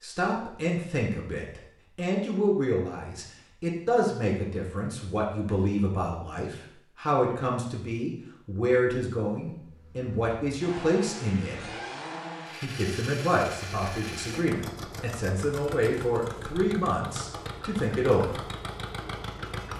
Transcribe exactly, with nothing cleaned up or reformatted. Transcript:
Stop and think a bit, and you will realize it does make a difference what you believe about life, how it comes to be, where it is going, and what is your place in it. He gives them advice about the disagreement and sends them away for three months to think it over.